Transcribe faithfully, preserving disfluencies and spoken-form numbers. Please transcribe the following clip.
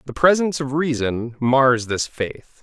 The presence of reason mars this faith.